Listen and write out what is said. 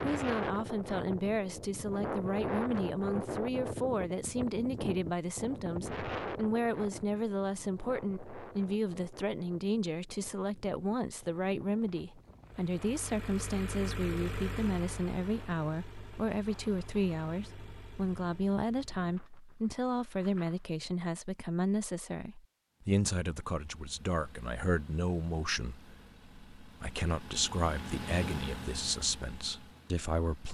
Poisson often felt embarrassed to select the right remedy among 3 or 4 that seemed indicated by the symptoms, and where it was nevertheless important, in view of the threatening danger, to select at once the right remedy. Under these circumstances, we repeat the medicine every hour, or every 2 or 3 hours, 1 globule at a time, until all further medication has become unnecessary. The inside of the cottage was dark, and I heard no motion. I cannot describe the agony of this suspense. If I were